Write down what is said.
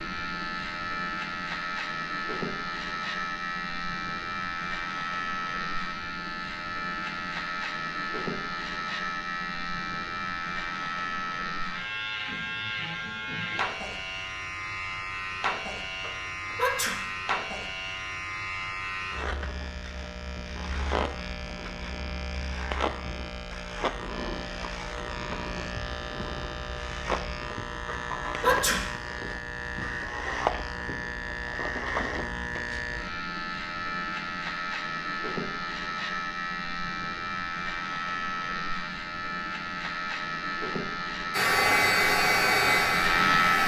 (no speech)